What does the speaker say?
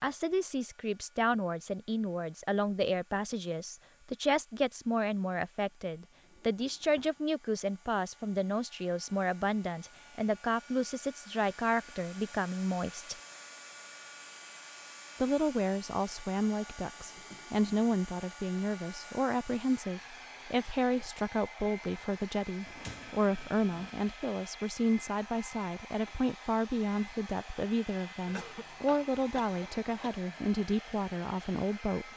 As the disease creeps downwards and inwards along the air passages, the chest gets more and more affected, the discharge of mucus and pus from the nostrils more abundant, and the cough loses its dry character, becoming moist. The little Wares all swam like ducks, and no one thought of being nervous or apprehensive if Harry struck out boldly for the jetty, or if Irma and Phyllis were seen side by side at a point far beyond the depth of either of them, or little Dolly took a header into deep water off an old boat.